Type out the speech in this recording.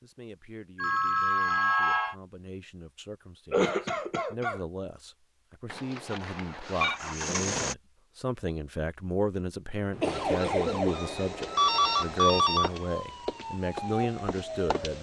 This may appear to you to be no unusual combination of circumstances. Nevertheless, I perceive some hidden plot in the arrangement. Something, in fact, more than is apparent from a casual view of the subject. The girls went away, and Maximilian understood that